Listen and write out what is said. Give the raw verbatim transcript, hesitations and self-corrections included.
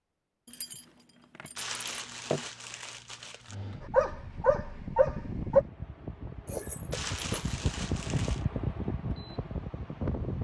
(no speech)